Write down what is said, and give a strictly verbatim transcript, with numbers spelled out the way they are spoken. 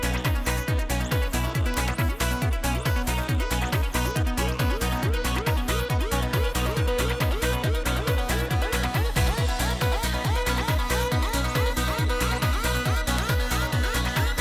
(no speech)